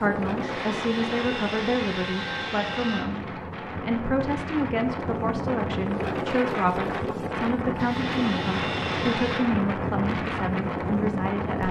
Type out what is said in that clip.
Cardinals, as soon as they recovered their liberty, fled from Rome, and protesting against the forced election, chose Robert, son of the Count of Geneva, who took the name of Clement VII and resided at